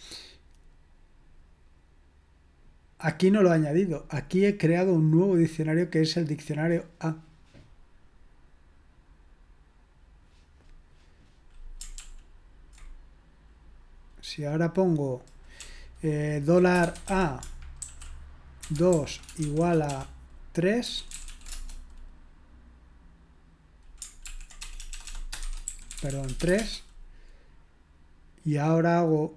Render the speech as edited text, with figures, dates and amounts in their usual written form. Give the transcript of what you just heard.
Aquí no lo he añadido. Aquí he creado un nuevo diccionario que es el diccionario A. Si ahora pongo $A 2 igual a 3, perdón, 3, y ahora hago